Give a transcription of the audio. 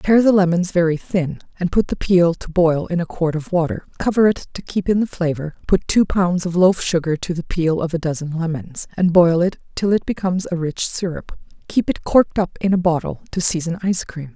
Pare the lemons very thin and put the peel to boil in a quart of water. Cover it to keep in the flavor. Put 2 pounds of loaf sugar to the peel of a dozen lemons and boil it till it becomes a rich syrup. Keep it corked up in a bottle to season ice cream.